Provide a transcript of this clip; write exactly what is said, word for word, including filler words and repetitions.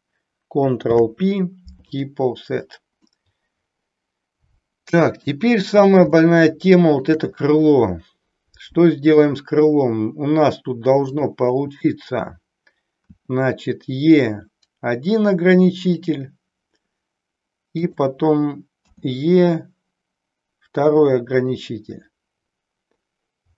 контрол-P keep offset. Так, теперь самая больная тема, вот это крыло. Что сделаем с крылом? У нас тут должно получиться, значит, и один ограничитель и потом и второй ограничитель.